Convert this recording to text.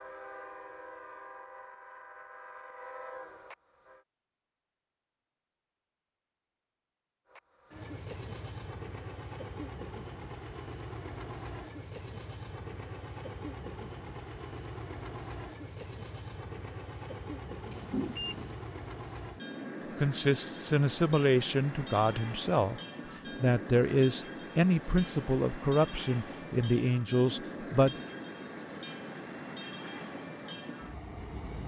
consists in assimilation to God himself, that there is any principle of corruption in the angels, but